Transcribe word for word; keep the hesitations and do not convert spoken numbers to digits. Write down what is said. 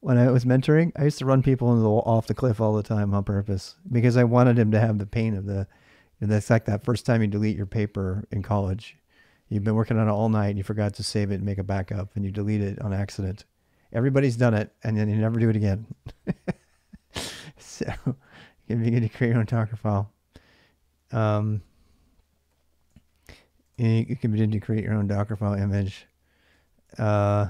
when I was mentoring, I used to run people into the, off the cliff all the time on purpose because I wanted him to have the pain of the, that's like that first time you delete your paper in college. You've been working on it all night. You forgot to save it and make a backup and you delete it on accident. Everybody's done it and then you never do it again. So you can create your own Docker file. Um, you can begin to create your own Docker file image. Uh,